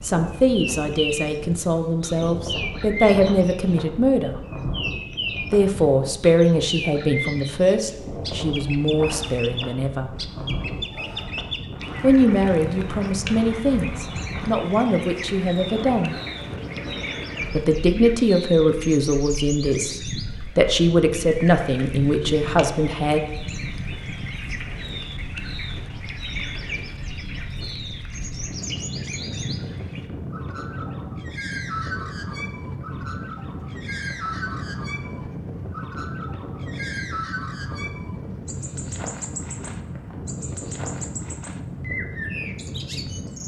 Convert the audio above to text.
Some thieves, I dare say, console themselves that they have never committed murder. Therefore, sparing as she had been from the first, she was more sparing than ever. When you married, you promised many things, not one of which you have ever done. But the dignity of her refusal was in this, that she would accept nothing in which her husband had.